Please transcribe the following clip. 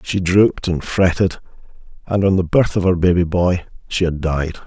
She drooped and fretted, and on the birth of her baby boy, she had died.